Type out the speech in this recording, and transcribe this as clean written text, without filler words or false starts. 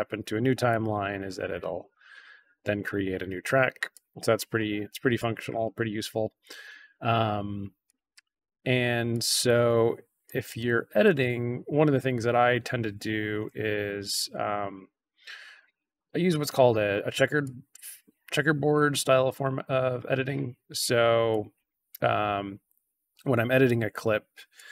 happen to a new timeline is that it'll then create a new track. So that's it's pretty functional, pretty useful. And so if you're editing, one of the things that I tend to do is I use what's called a checkerboard style form of editing. So when I'm editing a clip,